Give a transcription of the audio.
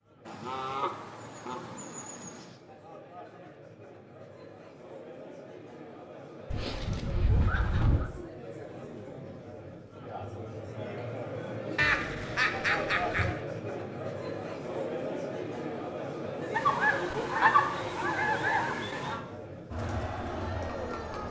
(no speech)